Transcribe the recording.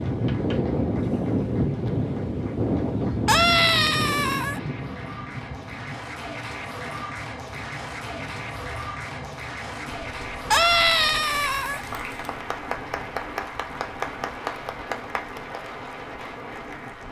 (no speech)